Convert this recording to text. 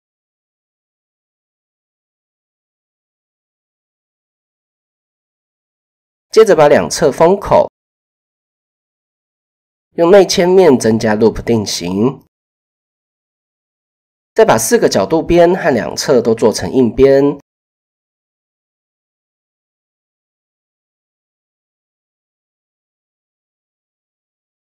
接着把两侧封口用内嵌面增加 loop 定型，再把4个角度边和两侧都做成硬边，